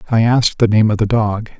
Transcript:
I asked the name of the dog.